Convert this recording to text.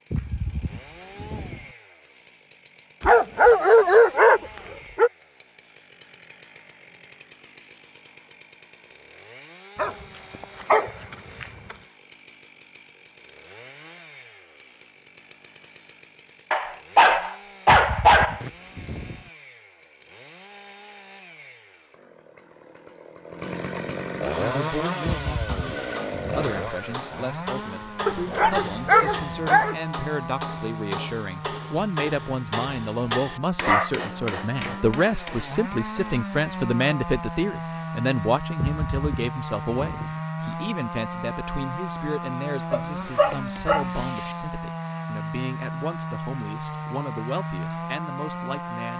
Other impressions, less ultimate. Puzzling, disconcerting, and paradoxically reassuring. One made up one's mind the lone wolf must be a certain sort of man. The rest was simply sifting France for the man to fit the theory, and then watching him until he gave himself away. He even fancied that between his spirit and theirs existed some subtle bond of sympathy, and of being at once the homeliest, one of the wealthiest, and the most liked man